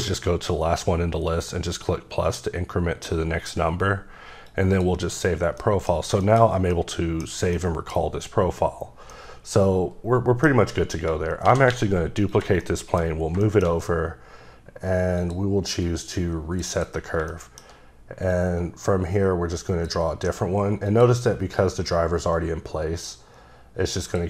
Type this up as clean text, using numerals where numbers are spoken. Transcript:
just go to the last one in the list and just click plus to increment to the next number. And then we'll just save that profile. So now I'm able to save and recall this profile. So we're pretty much good to go there. I'm actually going to duplicate this plane. We'll move it over and we will choose to reset the curve. And from here, we're just going to draw a different one. And notice that because the driver is already in place, it's just going to